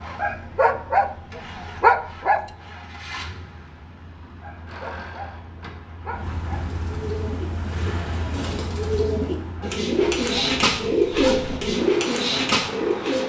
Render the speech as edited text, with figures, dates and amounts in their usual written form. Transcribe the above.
(no speech)